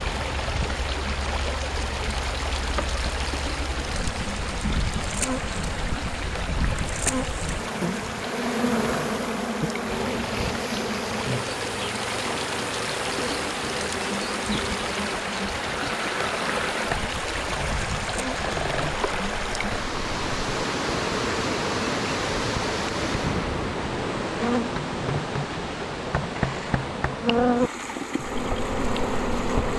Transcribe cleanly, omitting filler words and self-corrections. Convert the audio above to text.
(no speech)